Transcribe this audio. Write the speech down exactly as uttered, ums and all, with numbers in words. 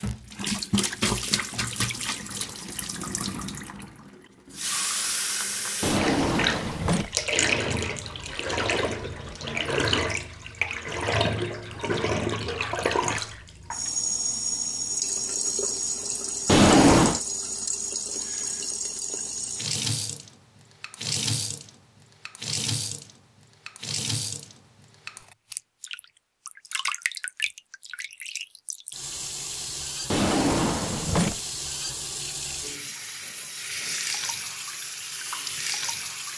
(no speech)